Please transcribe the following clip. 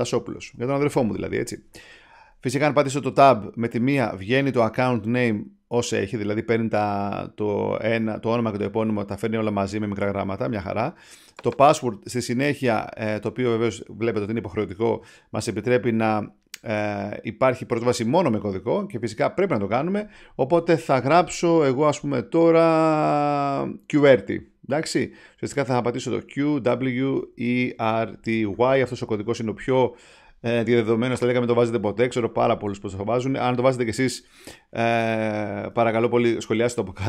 Τασόπουλος. Για τον αδερφό μου δηλαδή, έτσι. Φυσικά αν πατήσω το tab με τη μία βγαίνει το account name όσο έχει, δηλαδή παίρνει το όνομα και το επώνυμο, τα φέρνει όλα μαζί με μικρά γράμματα, μια χαρά. Το password στη συνέχεια, το οποίο βεβαίως βλέπετε ότι είναι υποχρεωτικό, μας επιτρέπει να υπάρχει πρόσβαση μόνο με κωδικό και φυσικά πρέπει να το κάνουμε, οπότε θα γράψω εγώ ας πούμε τώρα QWERTY, εντάξει, ουσιαστικά θα πατήσω το QWERTY, αυτός ο κωδικός είναι ο πιο διαδεδομένος, θα λέγαμε το βάζετε ποτέ, ξέρω πάρα πολλούς πως το βάζουν, αν το βάζετε κι εσείς παρακαλώ πολύ σχολιάστε το από κάτω.